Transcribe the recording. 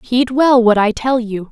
Heed well what I tell you.